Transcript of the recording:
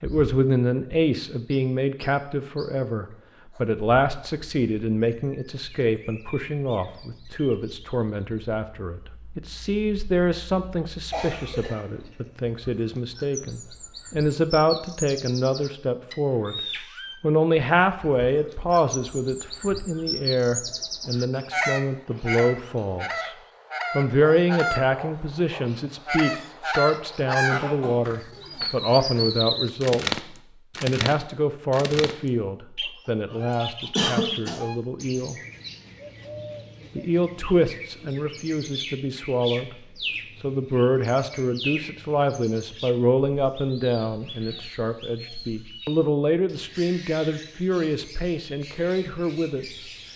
It was within an ace of being made captive forever, but at last succeeded in making its escape and pushing off with 2 of its tormentors after it. It sees there is something suspicious about it, but thinks it is mistaken, and is about to take another step forward, when only half way it pauses with its foot in the air, and the next moment the blow falls. From varying attacking positions its beak darts down into the water, but often without result, and it has to go farther afield. Then at last it captures a little eel. The eel twists and refuses to be swallowed, so the bird has to reduce its liveliness by rolling up and down in its sharp-edged beak. A little later the stream gathered furious pace and carried her with it.